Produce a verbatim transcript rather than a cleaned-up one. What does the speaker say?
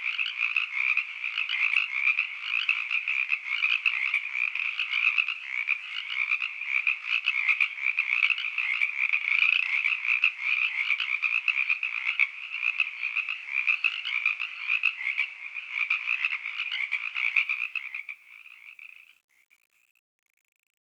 (no speech)